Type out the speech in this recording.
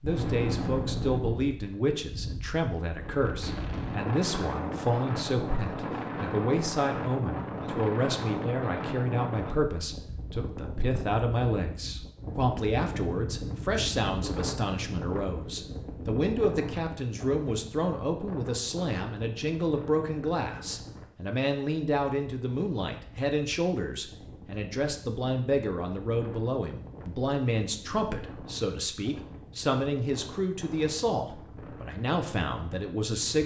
In those days folks still believed in witches and trembled at a curse, and this one, falling so pat, like a wayside omen, to arrest me ere I carried out my purpose, took the pith out of my legs. Promptly afterwards, fresh sounds of astonishment arose. The window of the captain's room was thrown open with a slam and a jingle of broken glass, and a man leaned out into the moonlight, head and shoulders, and addressed the blind beggar on the road below him, the blind man's trumpet, so to speak, summoning his crew to the assault. But I now found that it was a signal